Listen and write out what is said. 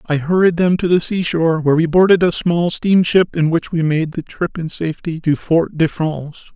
I hurried them to the seashore, where we boarded a small steamship in which we made the trip in safety to Fort de France.